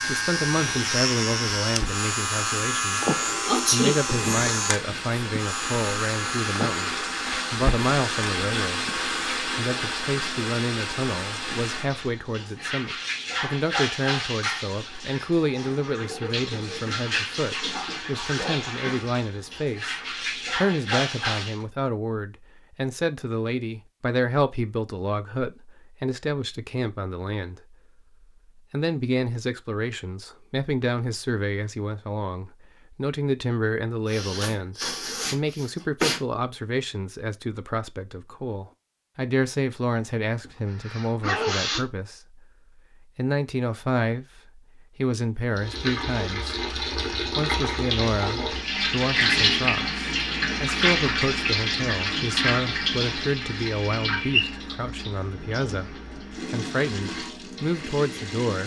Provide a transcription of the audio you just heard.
He spent a month in traveling over the land and making calculations. He made up his mind that a fine vein of coal ran through the mountain, about a mile from the railroad, and that the place to run in a tunnel was halfway towards its summit. The conductor turned towards Philip, and coolly and deliberately surveyed him from head to foot, with contempt in every line of his face, turned his back upon him without a word, and said to the lady, by their help he built a log hut, and established a camp on the land, and then began his explorations, mapping down his survey as he went along, noting the timber and the lay of the land, and making superficial observations as to the prospect of coal. I dare say Florence had asked him to come over for that purpose. In 1905, he was in Paris 3 times, once with Leonora, who wanted some frocks. As Philip approached the hotel, he saw what appeared to be a wild beast crouching on the piazza, and frightened, moved towards the door,